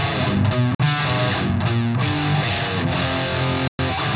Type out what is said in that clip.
(no speech)